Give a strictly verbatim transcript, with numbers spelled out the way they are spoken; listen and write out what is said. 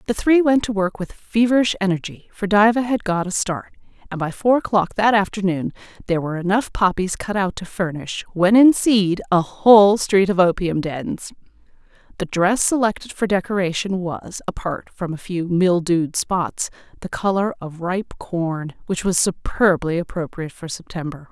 The three went to work with feverish energy, for Diva had got a start, and by four o'clock that afternoon there were enough poppies cut out to furnish, when in seed, a whole street of opium dens. The dress selected for decoration was, apart from a few mildewed spots, the color of ripe corn, which was superbly appropriate for September.